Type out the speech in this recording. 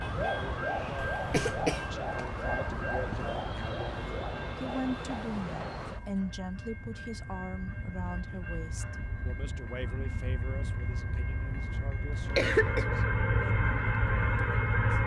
He went to Dunda and gently put his arm around her waist. Will Mr. Waverly favor us with his opinion on these charges?